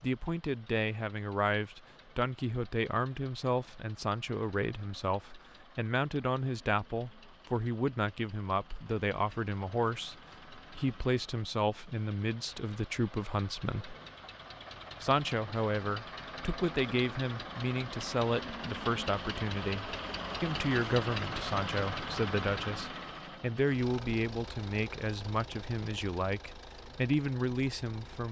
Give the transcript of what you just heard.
The appointed day having arrived, Don Quixote armed himself and Sancho arrayed himself, and mounted on his Dapple, for he would not give him up though they offered him a horse, he placed himself in the midst of the troop of huntsmen. Sancho, however, took what they gave him, meaning to sell it the first opportunity. "Take him to your government, Sancho," said the duchess, "and there you will be able to make as much of him as you like, and even release him from